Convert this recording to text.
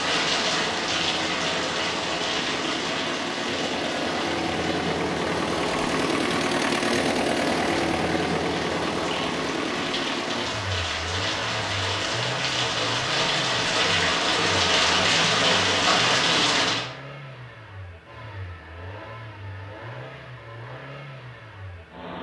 (no speech)